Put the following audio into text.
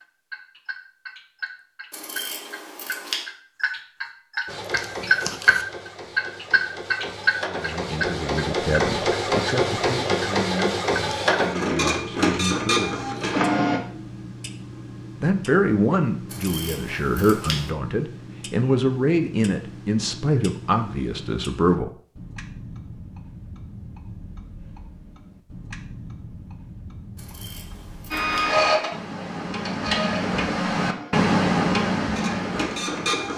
That very one, Juliet assured her, undaunted, and was arrayed in it in spite of obvious disapproval.